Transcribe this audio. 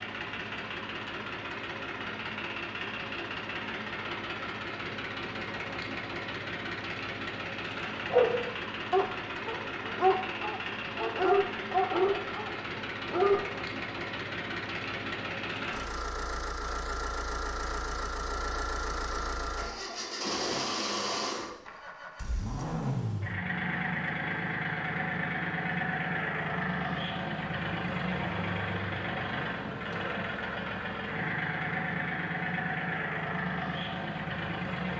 (no speech)